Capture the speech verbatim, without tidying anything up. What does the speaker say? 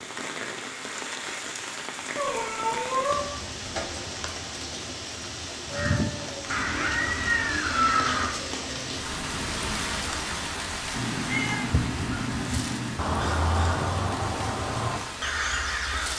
(no speech)